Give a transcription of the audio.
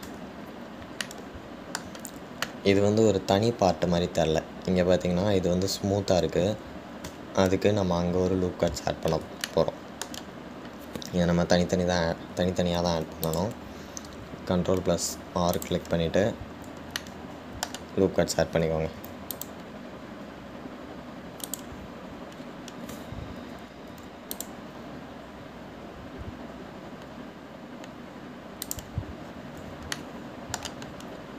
இது வந்து ஒரு தனி பார்ட் மாதிரி தெரில. இங்கே பார்த்தீங்கன்னா இது வந்து ஸ்மூத்தாக இருக்குது. அதுக்கு நம்ம அங்கே ஒரு லூப் கட்ஸ் ஆட் பண்ண போகிறோம். இதை நம்ம தனித்தனியாக தான் ஆட் பண்ணணும். Ctrl+R கிளிக் பண்ணிவிட்டு லூப் கட்ஸ் ஆட் பண்ணிக்கோங்க.